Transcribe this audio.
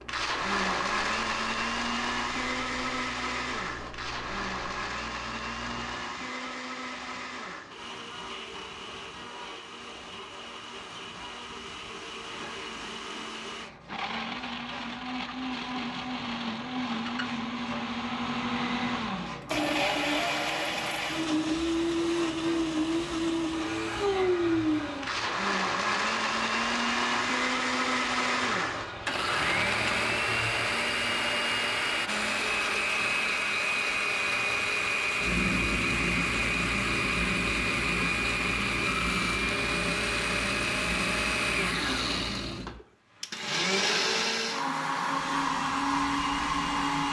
(no speech)